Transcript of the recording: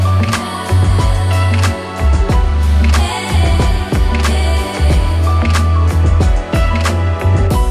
(no speech)